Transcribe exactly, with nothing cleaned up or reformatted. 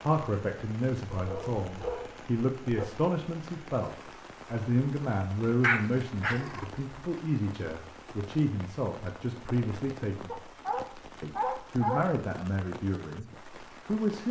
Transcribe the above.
Harker affected no surprise at all. He looked the astonishment he felt as the younger man rose and motioned him to the comfortable easy-chair which he himself had just previously taken. Who married that Mary Bewery? Who was he?